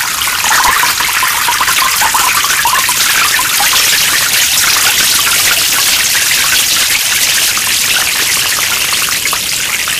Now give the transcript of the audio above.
(no speech)